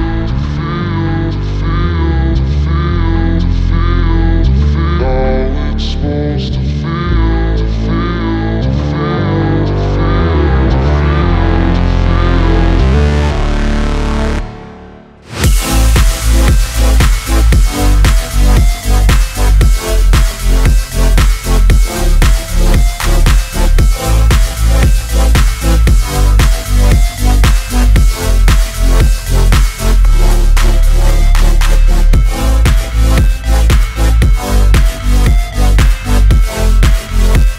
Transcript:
(no speech)